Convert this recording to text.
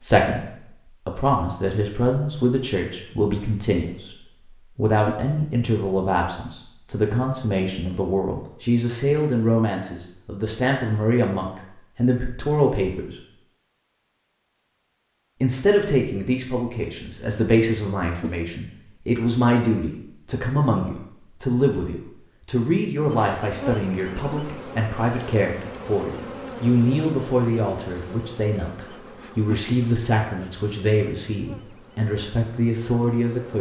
2. A promise that His presence with the Church will be continuous, without any interval of absence, to the consummation of the world. She is assailed in romances of the stamp of Maria Monk and in pictorial papers. Instead of taking these publications as the basis of my information, it was my duty to come among you, to live with you, to read your life by studying your public and private character for you. You kneel before the altar at which they knelt. You receive the sacraments which they received, and respect the authority of the clergy.